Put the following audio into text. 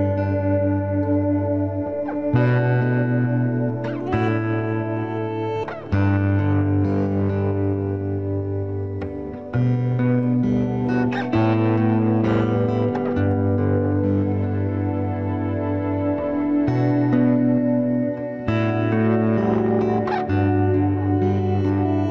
(no speech)